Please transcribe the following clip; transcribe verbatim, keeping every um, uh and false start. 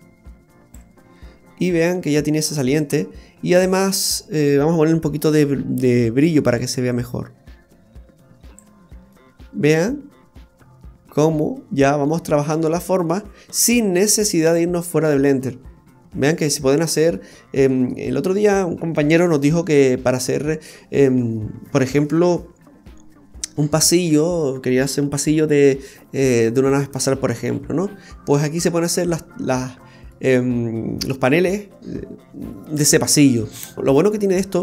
Y vean que ya tiene ese saliente. Y además eh, vamos a poner un poquito de, de brillo para que se vea mejor. Vean cómo ya vamos trabajando la forma sin necesidad de irnos fuera de Blender. Vean que se pueden hacer, eh, el otro día un compañero nos dijo que para hacer, eh, por ejemplo, un pasillo, quería hacer un pasillo de, eh, de una nave espacial, por ejemplo, ¿no? Pues aquí se pueden hacer las, las, eh, los paneles de ese pasillo. Lo bueno que tiene esto